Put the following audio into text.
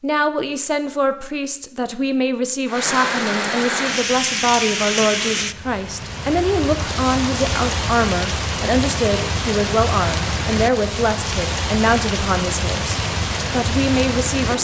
Now will ye send for a priest, that we may receive our sacrament and receive the blessed body of our Lord Jesus Christ. And then he looked on his armor, and understood he was well armed, and therewith blessed him, and mounted upon his horse, that we may receive our